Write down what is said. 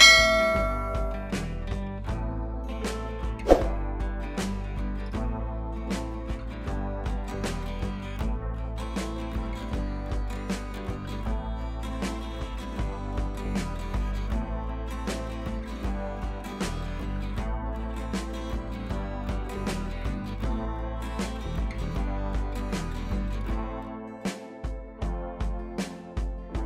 (no speech)